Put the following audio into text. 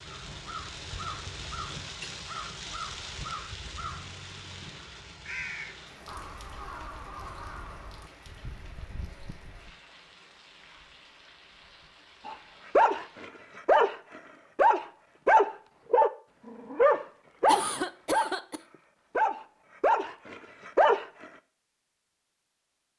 (no speech)